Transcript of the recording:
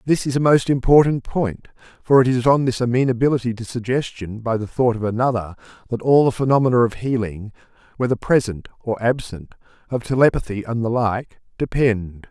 This is a most important point, for it is on this amenability to suggestion by the thought of another that all the phenomena of healing, whether present or absent, of telepathy and the like, depend.